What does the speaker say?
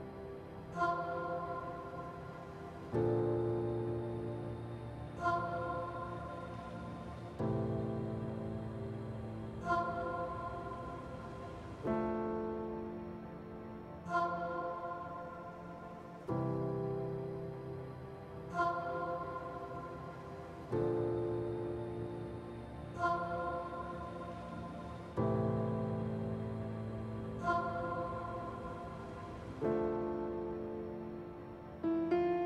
(no speech)